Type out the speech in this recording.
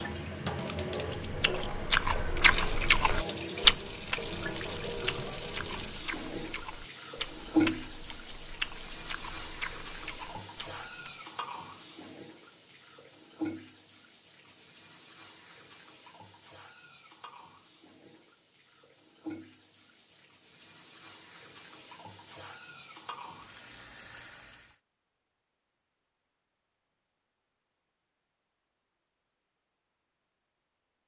(no speech)